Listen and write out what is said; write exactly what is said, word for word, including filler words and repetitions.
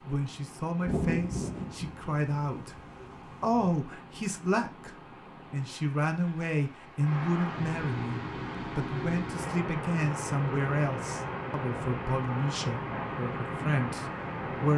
When she saw my face, she cried out, "Oh, he's black!" And she ran away and wouldn't marry me, but went to sleep again somewhere else. For Polynesia, where her friends